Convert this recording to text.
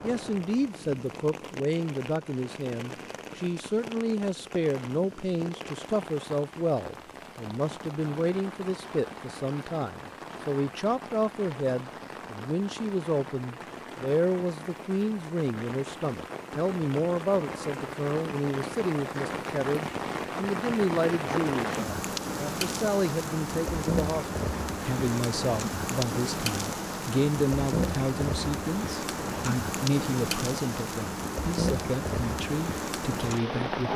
"Yes, indeed," said the cook, weighing the duck in his hand. "She certainly has spared no pains to stuff herself well, and must have been waiting for this fit for some time." So he chopped off her head, and when she was opened, there was the Queen's ring in her stomach. "Tell me more about it," said the Colonel, when he was sitting with Mr. Kettledge in the dimly lighted jewelry shop, after Sally had been taken to the hospital. Having myself, by this time, gained another 1,000 sequins, and making a present of them, piece of that country to carry back with